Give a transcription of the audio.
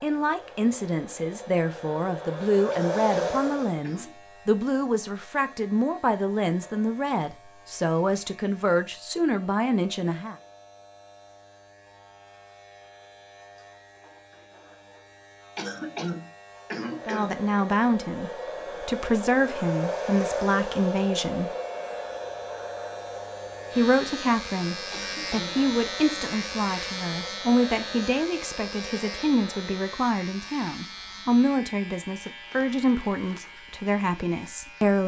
In like incidences, therefore, of the blue and red upon the lens, the blue was refracted more by the lens than the red, so as to converge sooner by 1.5 inches. Spell that now bound him, to preserve him from this black invasion. He wrote to Catherine that he would instantly fly to her, only that he daily expected his attendance would be required in town, on military business of urgent importance to their happiness.